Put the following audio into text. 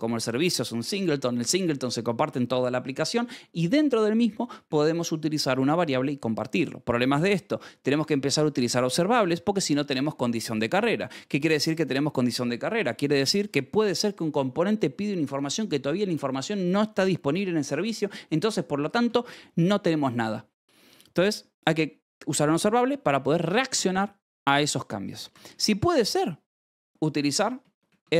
como el servicio es un singleton, el singleton se comparte en toda la aplicación y dentro del mismo podemos utilizar una variable y compartirlo. Problemas de esto, tenemos que empezar a utilizar observables porque si no tenemos condición de carrera. ¿Qué quiere decir que tenemos condición de carrera? Quiere decir que puede ser que un componente pide una información que todavía la información no está disponible en el servicio, entonces por lo tanto no tenemos nada. Entonces hay que usar un observable para poder reaccionar a esos cambios. Si puede ser, utilizar